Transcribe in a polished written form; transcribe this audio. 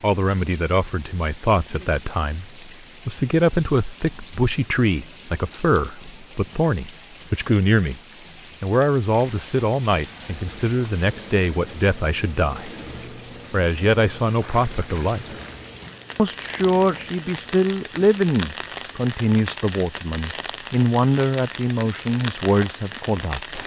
All the remedy that offered to my thoughts at that time was to get up into a thick, bushy tree, like a fir, but thorny, which grew near me, and where I resolved to sit all night and consider the next day what death I should die, for as yet I saw no prospect of life. Most sure she be still living, continues the waterman, in wonder at the emotion his words have called up.